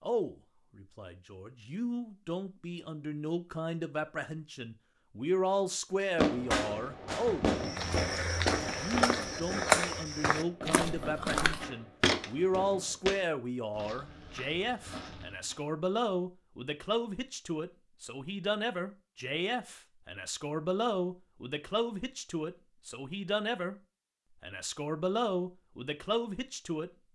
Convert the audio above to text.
"Oh," replied George, "you don't be under no kind of apprehension. We're all square, we are. Oh, you don't be under no kind of apprehension. We're all square, we are. J.F. and a score below, with a clove hitch to it, so he done ever. J.F. and a score below, with a clove hitch to it, so he done ever. And a score below, with a clove hitch to it,